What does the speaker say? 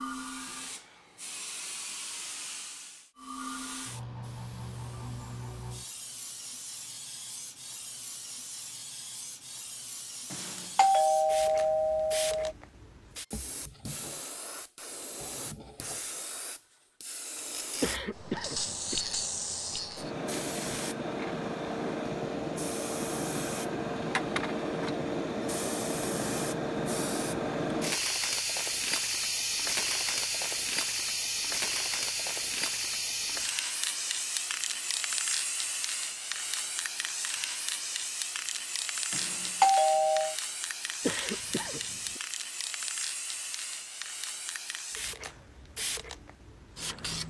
(no speech)